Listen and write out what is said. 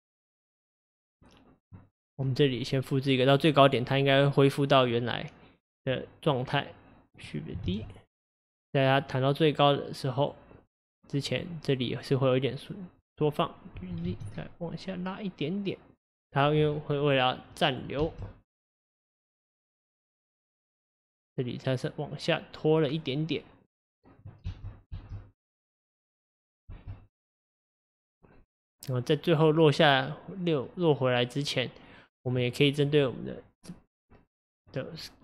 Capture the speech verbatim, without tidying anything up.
我们这里先复制一个，到最高点它应该恢复到原来的状态 ，Shift D， 在它弹到最高的时候，之前这里是会有一点缩放，再往下拉一点点，它因为会为了暂留，这里它是往下拖了一点点。 然后在最后落下六落回来之前，我们也可以针对我们的的